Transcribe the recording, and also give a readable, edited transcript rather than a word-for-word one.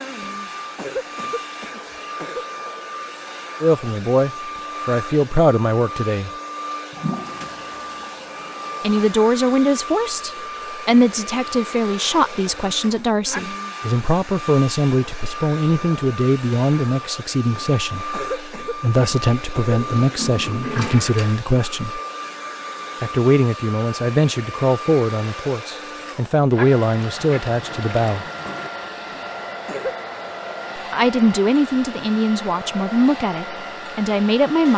Feel for me, boy, for I feel proud of my work today. Any of the doors or windows forced? And the detective fairly shot these questions at Darcy. It is improper for an assembly to postpone anything to a day beyond the next succeeding session, and thus attempt to prevent the next session from considering the question. After waiting a few moments, I ventured to crawl forward on the ports, and found the whale line was still attached to the bow. I didn't do anything to the Indian's watch more than look at it, and I made up my mind